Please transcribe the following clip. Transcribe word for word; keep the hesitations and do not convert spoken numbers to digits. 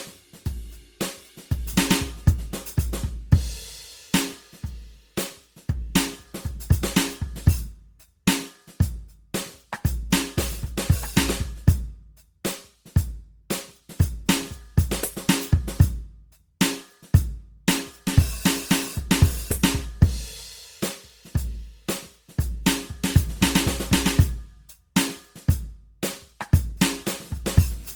(no speech)